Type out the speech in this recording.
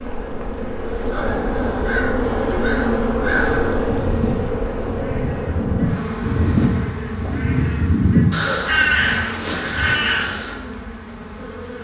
(no speech)